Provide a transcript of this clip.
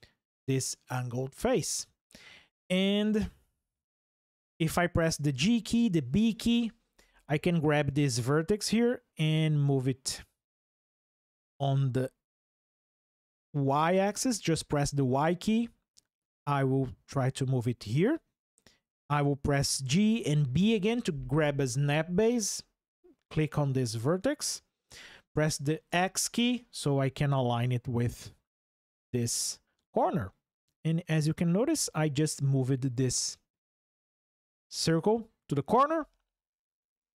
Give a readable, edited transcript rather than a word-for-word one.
this angled face. And if I press the G key, the B key, I can grab this vertex here and move it on the Y-axis. Just press the Y key. I will try to move it here. I will press G and B again to grab a snap base. Click on this vertex. Press the X key so I can align it with this corner. And as you can notice, I just moved this circle to the corner.